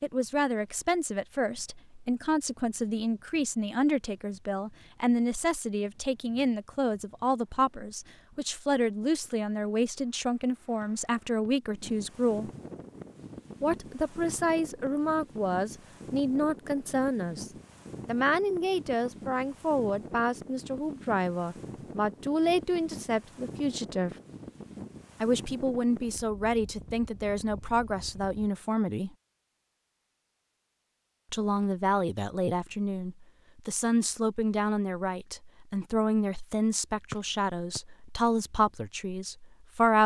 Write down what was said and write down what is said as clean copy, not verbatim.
It was rather expensive at first, in consequence of the increase in the undertaker's bill and the necessity of taking in the clothes of all the paupers, which fluttered loosely on their wasted, shrunken forms after a week or two's gruel. What the precise remark was need not concern us. The man in gaiters sprang forward past Mr. Hoopdriver, but too late to intercept the fugitive. I wish people wouldn't be so ready to think that there is no progress without uniformity. Along the valley that late afternoon, the sun sloping down on their right and throwing their thin spectral shadows, tall as poplar trees, far out